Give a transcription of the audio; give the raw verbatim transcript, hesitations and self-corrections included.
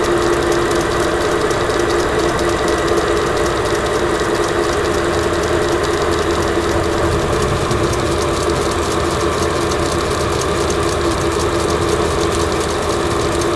(no speech)